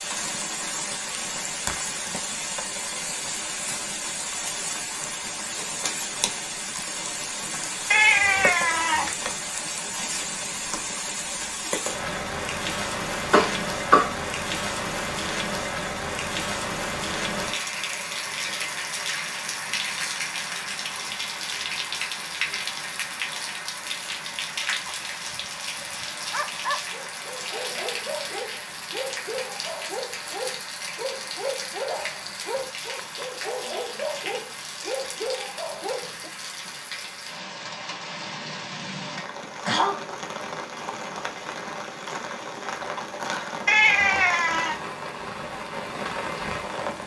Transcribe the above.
(no speech)